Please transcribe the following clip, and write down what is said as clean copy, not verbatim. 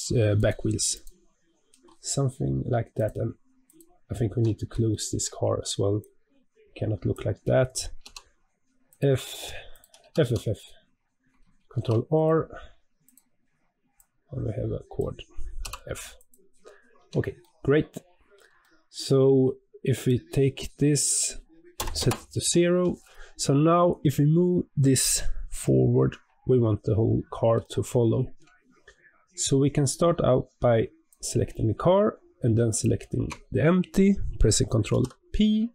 back wheels, something like that. And I think we need to close this car as well. Cannot look like that. F, Control R, and we have a chord F. Okay, great. So if we take this, set it to 0. So now if we move this forward, we want the whole car to follow. So we can start out by selecting the car and then selecting the empty, pressing Ctrl P,